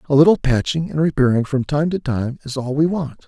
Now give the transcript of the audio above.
A little patching and repairing from time to time is all we want.